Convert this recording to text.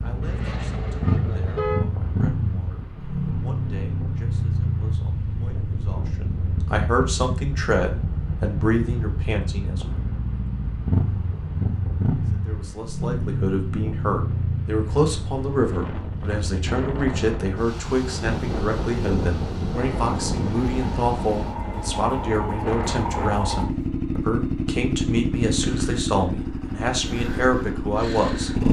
I lived for some time there on my bread and water. One day, just as it was on the point of exhaustion, I heard something tread and breathing or panting as there was less likelihood of being hurt. They were close upon the river, but as they turned to reach it, they heard twigs snapping directly ahead of them. Granny Fox seemed moody and thoughtful, and Spotted Deer made no attempt to rouse him. The bird came to meet me as soon as they saw me, and asked me in Arabic who I was.